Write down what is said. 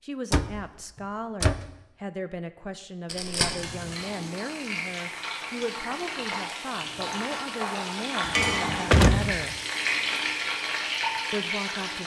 She was an apt scholar. Had there been a question of any other young man marrying her, you would probably have thought that no other young man could have done better. Would walk off to